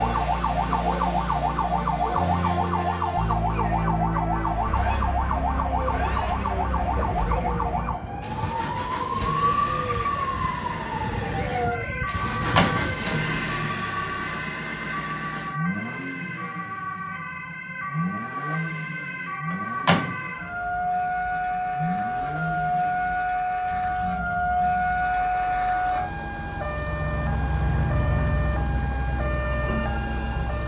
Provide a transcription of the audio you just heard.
(no speech)